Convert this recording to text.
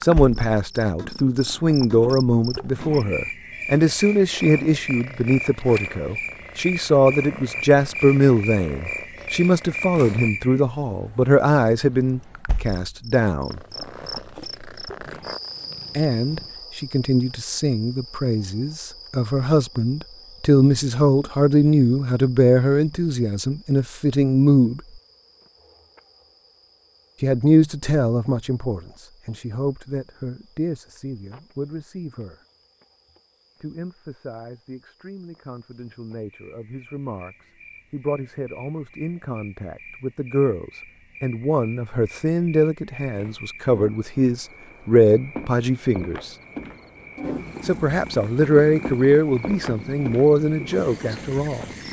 Someone passed out through the swing door a moment before her, and as soon as she had issued beneath the portico, she saw that it was Jasper Milvain. She must have followed him through the hall, but her eyes had been cast down. And she continued to sing the praises of her husband till Mrs. Holt hardly knew how to bear her enthusiasm in a fitting mood. She had news to tell of much importance, and she hoped that her dear Cecilia would receive her. To emphasize the extremely confidential nature of his remarks, he brought his head almost in contact with the girl's, and one of her thin, delicate hands was covered with his red, podgy fingers. So perhaps our literary career will be something more than a joke after all.